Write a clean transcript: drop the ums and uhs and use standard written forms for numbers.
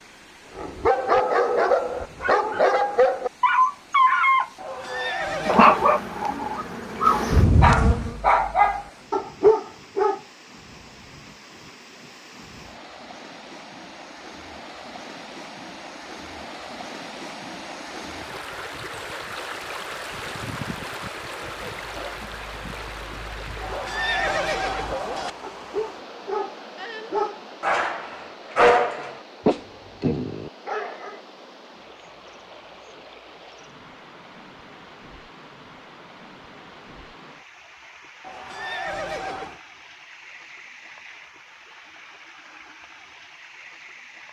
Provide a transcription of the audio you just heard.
(no speech)